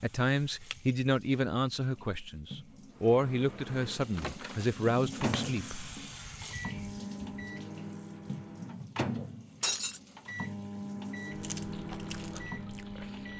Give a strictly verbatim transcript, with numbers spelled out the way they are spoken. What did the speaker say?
At times he did not even answer her questions, or he looked at her suddenly, as if roused from sleep.